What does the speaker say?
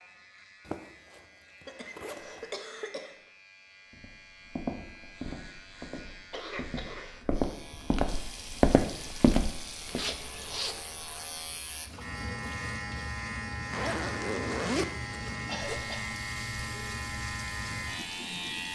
(no speech)